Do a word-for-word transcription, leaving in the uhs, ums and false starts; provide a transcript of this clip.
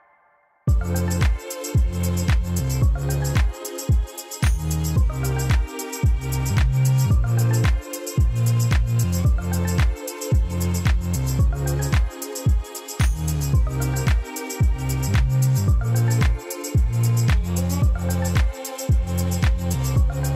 (no speech)